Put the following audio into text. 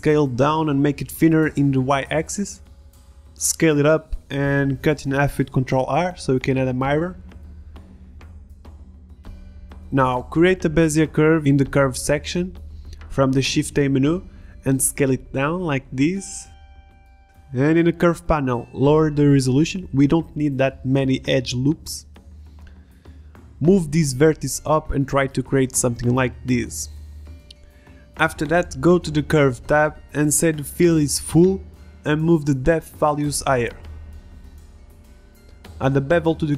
scale down and make it thinner in the y-axis, scale it up and cut in half with Ctrl-R so you can add a mirror. Now create a Bezier curve in the curve section from the Shift-A menu and scale it down like this. And in the curve panel, lower the resolution, we don't need that many edge loops. Move this vertex up and try to create something like this. After that, go to the curve tab and say the fill is full and move the depth values higher. Add a bevel to the